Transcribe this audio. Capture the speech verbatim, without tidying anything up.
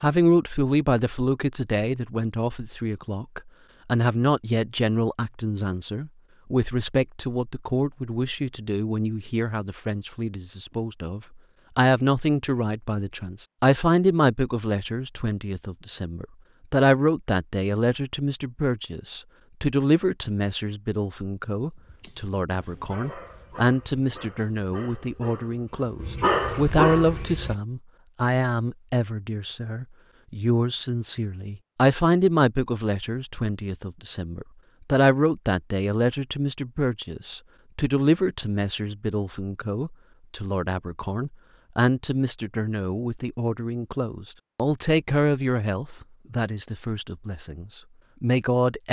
Having wrote fully by the felucca today that went off at three o'clock, and have not yet General Acton's answer, with respect to what the court would wish you to do when you hear how the French fleet is disposed of, I have nothing to write by the trans. I find in my book of letters, twentieth of December, that I wrote that day a letter to Mister Burgess, to deliver to Messrs. Biddulph and Co., to Lord Abercorn, and to Mister Durno, with the order enclosed. With our love to Sam, I am, ever, dear sir, yours sincerely. I find in my book of letters, twentieth of December, that I wrote that day a letter to Mister Burgess, to deliver to Messrs. Biddulph and Co., to Lord Abercorn, and to Mister Durno, with the order enclosed. All take care of your health, that is the first of blessings. May God